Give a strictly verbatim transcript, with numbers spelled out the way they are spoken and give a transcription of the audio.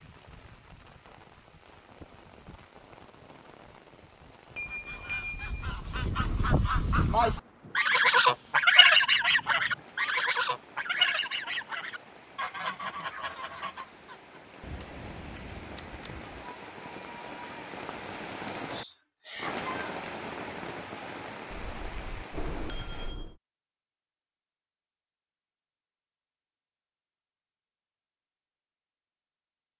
Mais.